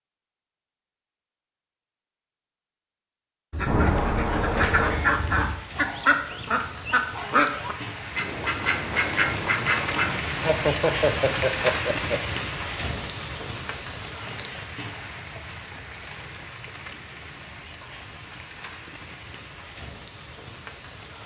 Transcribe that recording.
(no speech)